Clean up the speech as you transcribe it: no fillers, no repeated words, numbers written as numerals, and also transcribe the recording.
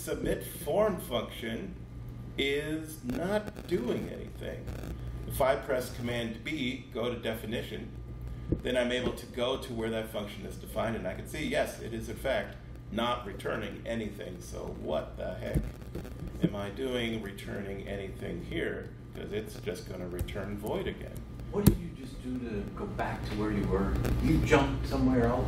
submit form function is not doing anything. If I press Command B, go to definition, then I'm able to go to where that function is defined, and I can see, yes, it is in fact not returning anything. So what the heck am I doing returning anything here? Because it's just going to return void again. What did you just do to go back to where you were? You jumped somewhere else?